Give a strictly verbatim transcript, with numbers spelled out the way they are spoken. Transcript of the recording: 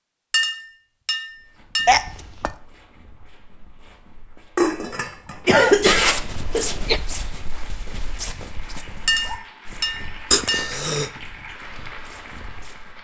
(no speech)